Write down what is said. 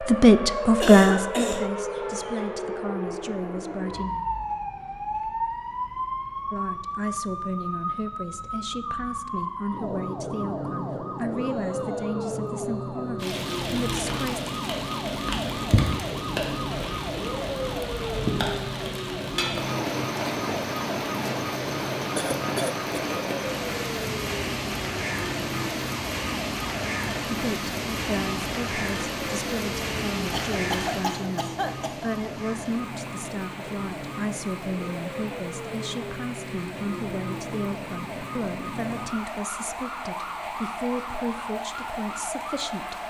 The bit of glass encased displayed to the coroner's jury was brought in. Light I saw burning on her breast as she passed me on her way to the alcove. I realised the dangers of this inquiry and the disgrace. The bit of glass encased displayed to the coroner's jury was brought in. But it was not the spark of light I saw burning on her breast as she passed me on her way to the alcove. The attempt was suspected before proof reached a point sufficient